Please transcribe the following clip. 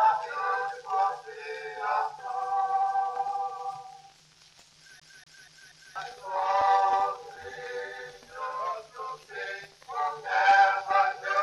(no speech)